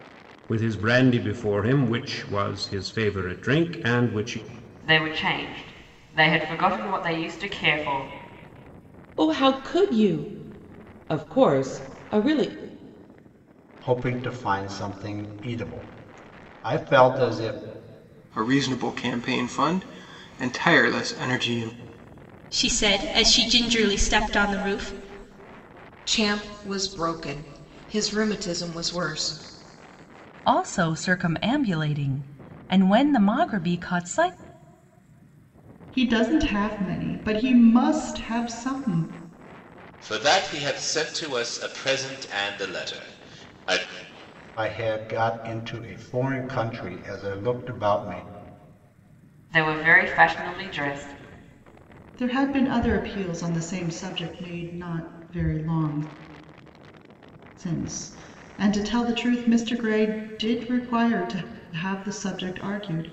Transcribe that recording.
with his brandy before him, which was his favorite drink, and which he... They were changed. They had forgotten what they used to care for. Oh, how could you? Of course, I really... Hoping to find something eatable. I felt as if... A reasonable campaign fund and tireless energy. She said as she gingerly stepped on the roof. Champ was broken. His rheumatism was worse. Also circumambulating. And when the Mogreby caught sight... He doesn't have many, but he must have some. For that he hath sent to us a present and a letter. I had got into a foreign country as I looked about me. They were very fashionably dressed. There had been other appeals on the same subject made not very long since. And to tell the truth, Mr. Gray did require to have the subject argued.